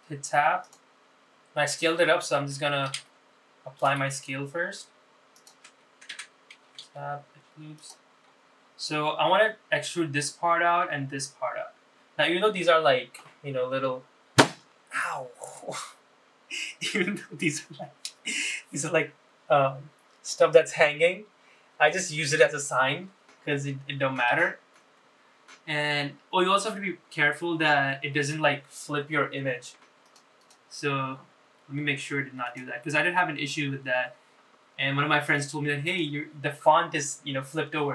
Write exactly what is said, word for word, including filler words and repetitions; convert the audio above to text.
hit tap. I scaled it up, so I'm just gonna apply my scale first. Tap, oops. So I want to extrude this part out and this part out. Now, even though these are like, you know, little, ow, even though these are like, these are like um, stuff that's hanging, I just use it as a sign because it, it don't matter. And oh, you also have to be careful that it doesn't like flip your image. So let me make sure it did not do that, because I did have an issue with that. And one of my friends told me that, hey, you're, the font is, you know, flipped over.